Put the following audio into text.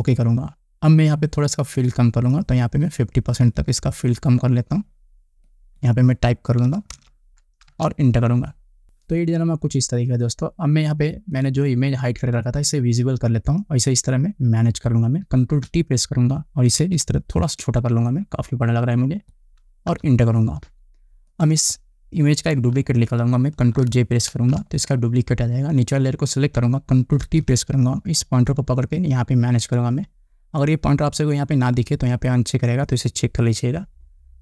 Okay करूँगा। अब मैं यहाँ पे थोड़ा इसका फील्ड कम करूँगा, तो यहाँ पे मैं 50% तक इसका फील्ड कम कर लेता हूँ। यहाँ पे मैं टाइप कर लूँगा और इंटर करूँगा। तो ये डिज़ाइन कुछ इस तरीके का दोस्तों। अब मैं यहाँ पे मैंने जो इमेज हाइड करके रखा था इसे विजिबल कर लेता हूँ और इसे इस तरह मैं मैनेज कर लूँगा। मैं Ctrl+T प्रेस करूँगा और इसे इस तरह थोड़ा सा छोटा कर लूँगा, मैं काफ़ी बड़ा लग रहा है मुझे, और इंटर करूँगा। अब इस इमेज का एक डुप्लीकेट लेकर लूँगा, मैं Ctrl+J प्रेस करूँगा तो इसका डुप्लीकेट आ जाएगा। नीचे वाले लेयर को सिलेक्ट करूँगा, Ctrl+T प्रेस करूँगा, इस पॉइंटर को पकड़ के यहाँ पे मैनेज करूँगा मैं। अगर ये पॉइंटर आपसे को यहाँ पे ना दिखे तो यहाँ पे अनचेक रहेगा, तो इसे चेक कर लीजिएगा।